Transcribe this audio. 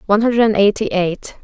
188